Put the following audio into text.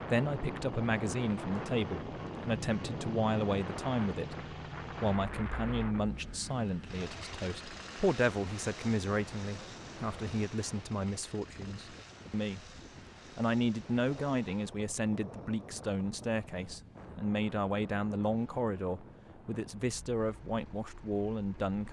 Then I picked up a magazine from the table and attempted to while away the time with it, while my companion munched silently at his toast. "Poor devil," he said commiseratingly, after he had listened to my misfortunes. Me. And I needed no guiding as we ascended the bleak stone staircase and made our way down the long corridor with its vista of whitewashed wall and dun